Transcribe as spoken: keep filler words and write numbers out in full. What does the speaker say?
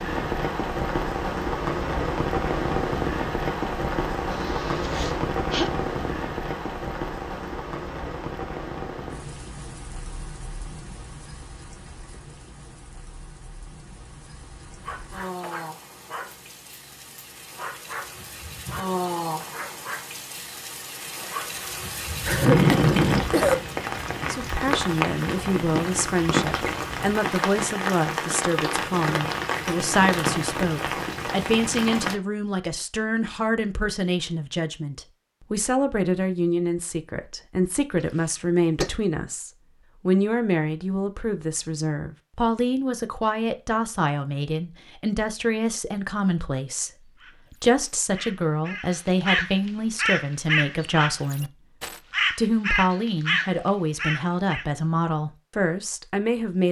Then, if you will, is friendship, and let the voice of love disturb its calm. It was Cyrus who spoke, advancing into the room like a stern, hard impersonation of judgment. We celebrated our union in secret, and secret it must remain between us. When you are married, you will approve this reserve. Pauline was a quiet, docile maiden, industrious and commonplace. Just such a girl as they had vainly striven to make of Jocelyn, to whom Pauline had always been held up as a model. First, I may have made